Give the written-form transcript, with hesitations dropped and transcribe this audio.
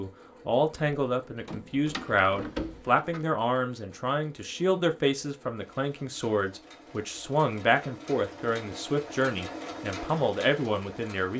all tangled up in a confused crowd, flapping their arms and trying to shield their faces from the clanking swords, which swung back and forth during the swift journey and pummeled everyone within their reach.